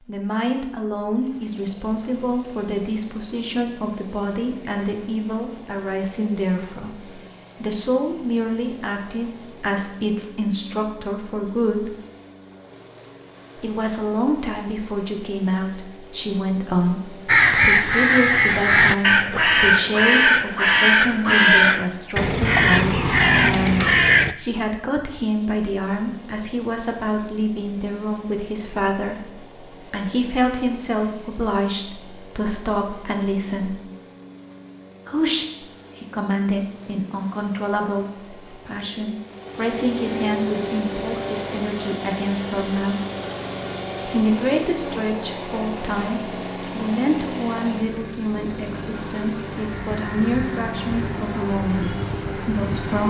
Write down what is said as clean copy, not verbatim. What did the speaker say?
The mind alone is responsible for the disposition of the body and the evils arising therefrom. The soul merely acted as its instructor for good. It was a long time before you came out, she went on, but previous to that time, the shade of a certain window was thrust aside, and she had caught him by the arm as he was about leaving the room with his father, and he felt himself obliged to stop and listen. "Hush!" he commanded in uncontrollable passion, pressing his hand with impulsive energy against her mouth. In the great stretch of time, the length of one little human existence is but a mere fraction of a moment. Thus from